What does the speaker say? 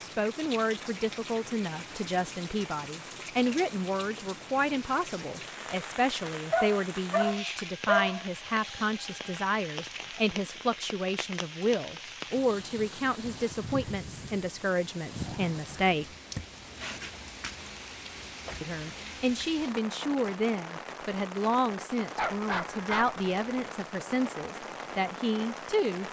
Spoken words were difficult enough to Justin Peabody, and written words were quite impossible, especially if they were to be used to define his half-conscious desires and his fluctuations of will, or to recount his disappointments and discouragements and mistakes. And she had been sure then, but had long since grown to doubt the evidence of her senses, that he, too,